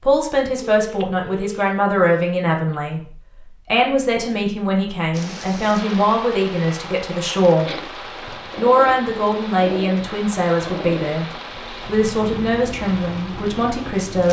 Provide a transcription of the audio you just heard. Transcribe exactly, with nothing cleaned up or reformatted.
Paul spent his first fortnight with his grandmother Irving in Avonlea. Anne was there to meet him when he came, and found him wild with eagerness to get to the shore. Nora and the Golden Lady and the twin sailors would be there, with a sort of nervous trembling which Monte Cristo